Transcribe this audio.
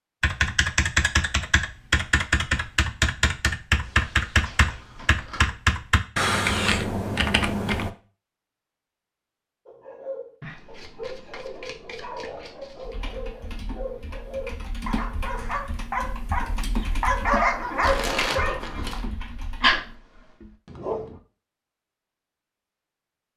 (no speech)